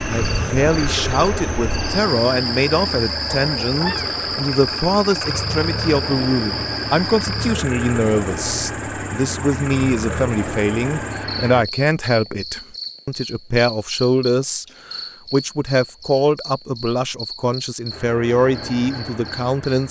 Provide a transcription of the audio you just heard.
I fairly shouted with terror and made off at a tangent into the farthest extremity of the room. I'm constitutionally nervous. This with me is a family failing, and I can't help it. A pair of shoulders which would have called up a blush of conscious inferiority into the countenance